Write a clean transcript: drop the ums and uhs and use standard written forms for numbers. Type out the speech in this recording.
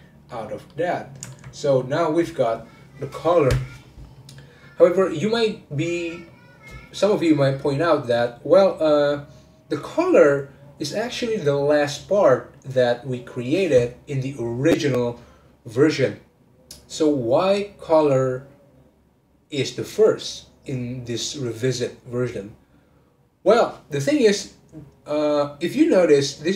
out of that. So now we've got the color. However, some of you might point out that, well, the color is actually the last part that we created in the original version. So why color is the first in this revisit version? Well, the thing is, if you notice, this